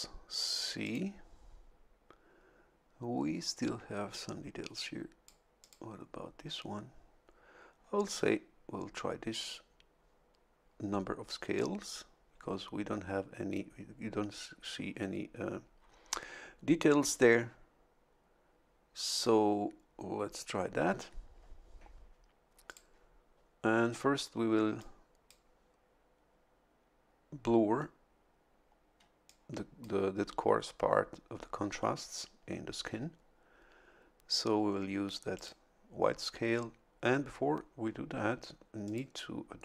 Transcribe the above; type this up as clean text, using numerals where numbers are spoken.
see. We still have some details here. What about this one? I'll say we'll try this number of scales, because we don't have any, you don't see any details there. So let's try that. And first we will blur the coarse part of the contrasts in the skin. So we will use that white scale, and before we do that, we need to